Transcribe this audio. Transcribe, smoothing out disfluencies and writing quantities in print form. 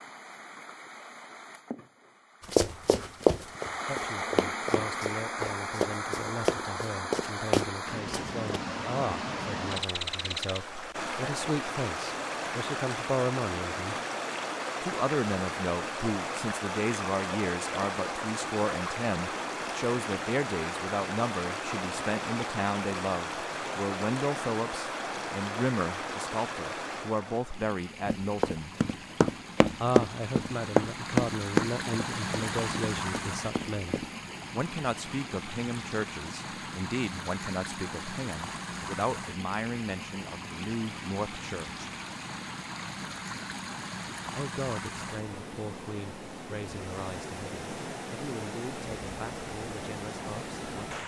What a sweet face. Does she come to borrow money of me? 2 other men of note, who, since the days of our years, are but 70, shows that their days without number should be spent in the town they loved, were Wendell Phillips and Rimmer, the sculptor, who are both buried at Milton. Ah, I hope, madam, that the Cardinal will not enter into negotiations with such men. One cannot speak of Hingham churches, indeed, one cannot speak of Hingham, without admiring mention of the new North Church. Oh God, exclaimed the poor Queen, raising her eyes to heaven. Have you indeed taken back all the generous harps that once